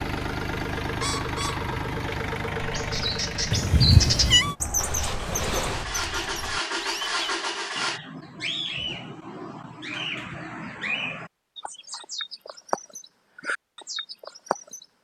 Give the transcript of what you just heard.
(no speech)